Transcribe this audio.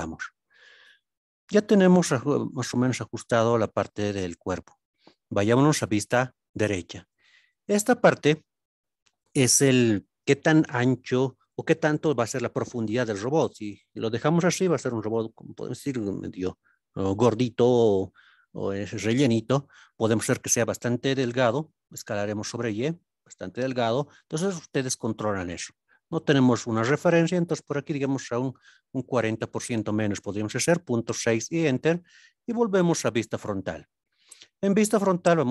necesitamos. Ya tenemos más o menos ajustado la parte del cuerpo. Vayámonos a vista derecha. Esta parte es el qué tan ancho o qué tanto va a ser la profundidad del robot. Si lo dejamos así, va a ser un robot, como podemos decir, medio gordito o rellenito. Podemos hacer que sea bastante delgado. Escalaremos sobre Y, bastante delgado. Entonces ustedes controlan eso. No tenemos una referencia, entonces por aquí digamos a un 40% menos podríamos hacer, 0.6 y Enter, y volvemos a vista frontal. En vista frontal vamos